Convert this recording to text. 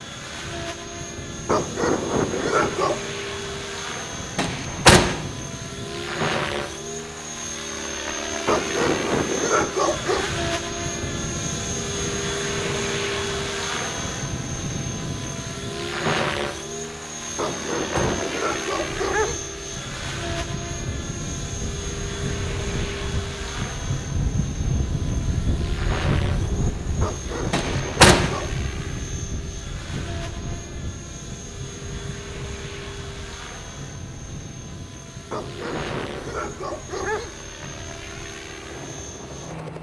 (no speech)